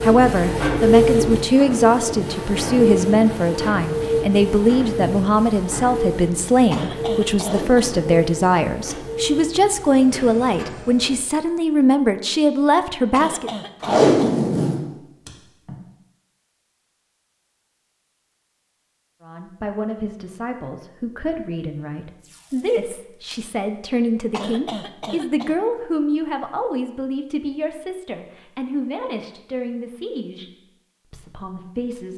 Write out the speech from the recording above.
However, the Meccans were too exhausted to pursue his men for a time, and they believed that Muhammad himself had been slain, which was the first of their desires. She was just going to alight when she suddenly remembered she had left her basket. By one of his disciples who could read and write. "This," she said, turning to the king, "is the girl whom you have always believed to be your sister, and who vanished during the siege." Upon the faces